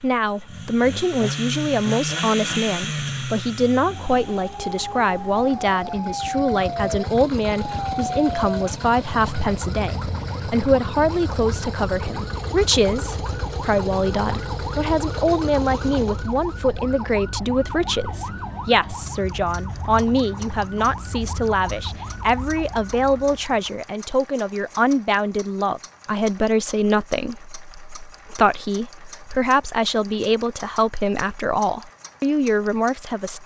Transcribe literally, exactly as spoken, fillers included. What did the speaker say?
Now, the merchant was usually a most honest man, but he did not quite like to describe Wali Dad in his true light as an old man whose income was five halfpence a day, and who had hardly clothes to cover him. "Riches!" cried Wali Dad. "What has an old man like me with one foot in the grave to do with riches?" "Yes, Sir John, on me you have not ceased to lavish every available treasure and token of your unbounded love." "I had better say nothing," thought he. "Perhaps I shall be able to help him after all." "You, your remarks have a